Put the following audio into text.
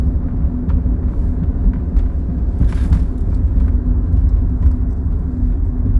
(no speech)